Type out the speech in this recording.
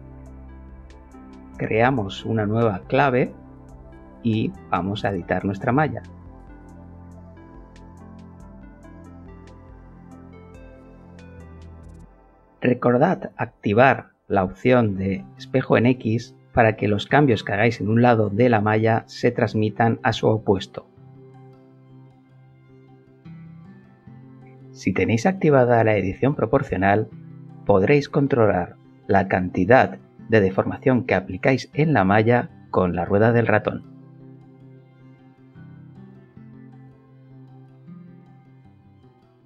Creamos una nueva clave y vamos a editar nuestra malla. Recordad activar la opción de espejo en X para que los cambios que hagáis en un lado de la malla se transmitan a su opuesto. Si tenéis activada la edición proporcional, podréis controlar la cantidad de deformación que aplicáis en la malla con la rueda del ratón.